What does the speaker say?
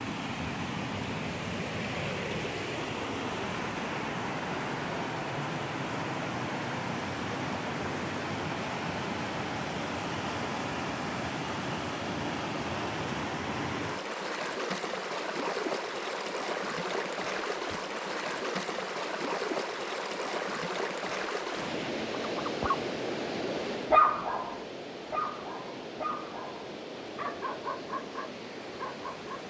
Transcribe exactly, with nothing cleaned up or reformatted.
(no speech)